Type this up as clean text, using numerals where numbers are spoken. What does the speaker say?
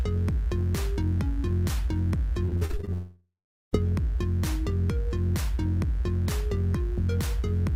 (no speech)